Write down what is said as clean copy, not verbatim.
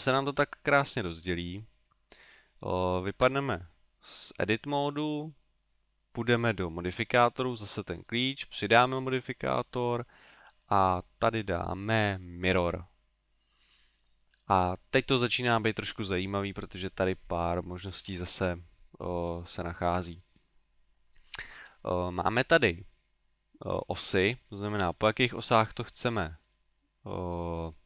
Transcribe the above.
se nám to tak krásně rozdělí. Vypadneme z edit módu, půjdeme do modifikátoru, zase ten klíč, přidáme modifikátor a tady dáme mirror. A teď to začíná být trošku zajímavý, protože tady pár možností zase se nachází. Máme tady osy, to znamená, po jakých osách to chceme